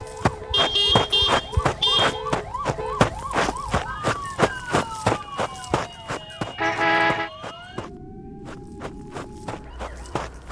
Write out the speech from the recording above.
(no speech)